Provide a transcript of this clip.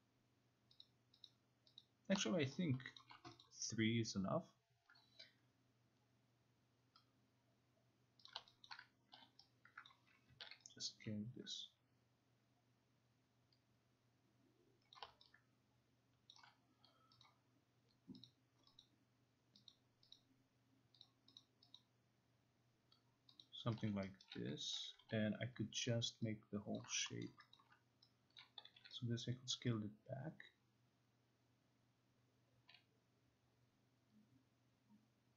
Actually, I think 3 is enough. Just change this. Something like this, and I could just make the whole shape. So this I could scale it back.